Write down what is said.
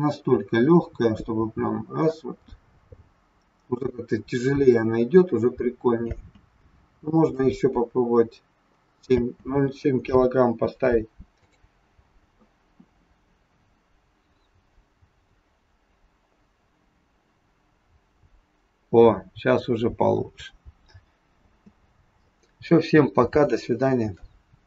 настолько легкая, чтобы прям раз вот. Уже как-то тяжелее она идет, уже прикольнее. Можно еще попробовать 0,7 килограмм поставить. О, сейчас уже получше. Все, всем пока, до свидания.